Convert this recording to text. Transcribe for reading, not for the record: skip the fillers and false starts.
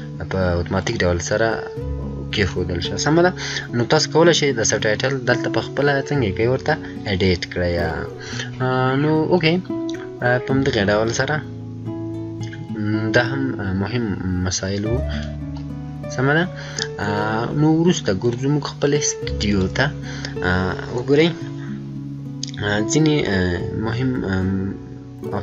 په اتوماتیک ډول سره کېښودل شي. سمه ده. نو تاسو کولی شئ د سبټایټل دلته په خپله څنګه کوئ ورته ایډیټ کړئ. نو اوکې په همدغې ډول سره دا هم مهم مسایل وو. سمه ده. نو وروسته ګرځو موږ خپل سټوډیو ته. وګورئ ځینې مهم